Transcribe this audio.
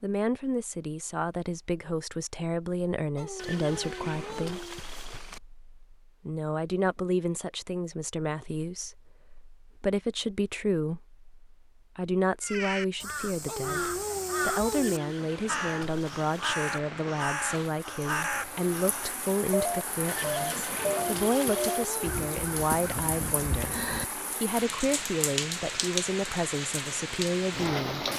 The man from the city saw that his big host was terribly in earnest and answered quietly, "No, I do not believe in such things, Mr. Matthews. But if it should be true, I do not see why we should fear the dead." The elder man laid his hand on the broad shoulder of the lad so like him and looked full into the clear eyes. The boy looked at the speaker in wide-eyed wonder. He had a queer feeling that he was in the presence of a superior being.